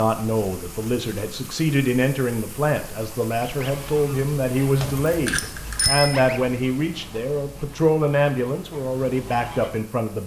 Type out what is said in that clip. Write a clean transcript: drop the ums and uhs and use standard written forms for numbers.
not know that the lizard had succeeded in entering the plant, as the latter had told him that he was delayed, and that when he reached there, a patrol and ambulance were already backed up in front of the